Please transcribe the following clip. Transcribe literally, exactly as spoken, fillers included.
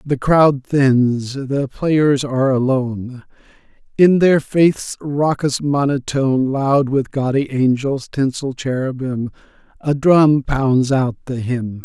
The crowd thins, the players are alone. In their faith's raucous monotone, loud with gaudy angels, tinsel cherubim, a drum pounds out the hymn.